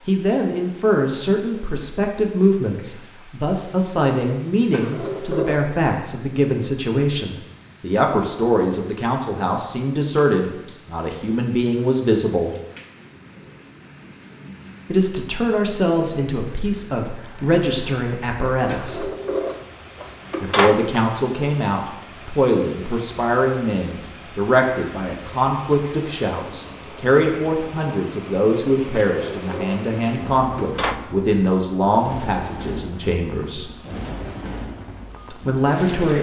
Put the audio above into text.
he then infers certain prospective movements, thus assigning meaning to the bare facts of the given situation. The upper stories of the council house seemed deserted. Not a human being was visible. It is to turn ourselves into a piece of registering apparatus. Before the council came out, toiling, perspiring men, directed by a conflict of shouts, carried forth hundreds of those who had perished in the hand-to-hand conflict within those long passages and chambers. When laboratory